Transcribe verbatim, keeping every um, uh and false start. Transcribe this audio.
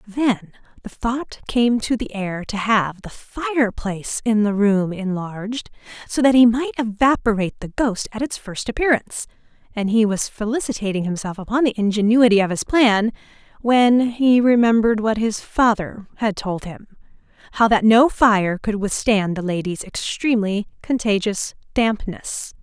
Then the thought came to the heir to have the fireplace in the room enlarged so that he might evaporate the ghost at its first appearance, and he was felicitating himself upon the ingenuity of his plan when he remembered what his father had told him, how that no fire could withstand the lady's extremely contagious dampness.